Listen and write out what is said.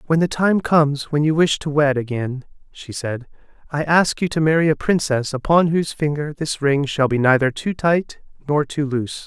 "When the time comes when you wish to wed again," she said, "I ask you to marry a princess upon whose finger this ring shall be neither too tight nor too loose."